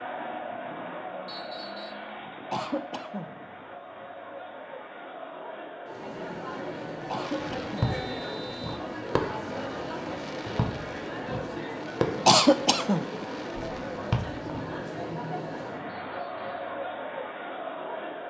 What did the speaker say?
(no speech)